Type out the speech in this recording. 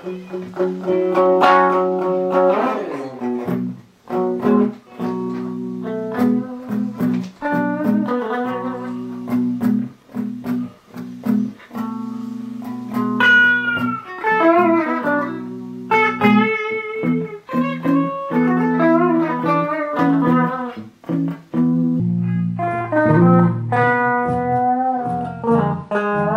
(no speech)